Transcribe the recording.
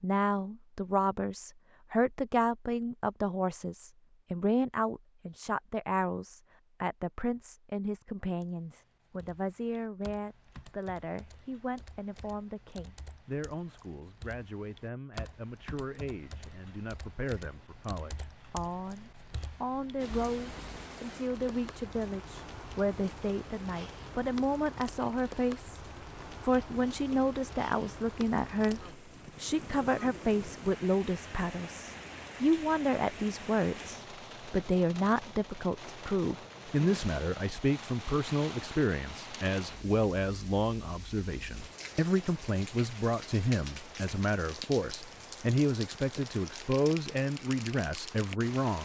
Now the robbers heard the galloping of the horses, and ran out and shot their arrows at the prince and his companions. When the vizier read the letter, he went and informed the king. Their own schools graduate them at a mature age and do not prepare them for college. On they rode until they reached a village, where they stayed the night. But the moment I saw her face, for when she noticed that I was looking at her, she covered her face with lotus petals. You wonder at these words, but they are not difficult to prove. In this matter, I speak from personal experience as well as long observation. Every complaint was brought to him as a matter of course, and he was expected to expose and redress every wrong.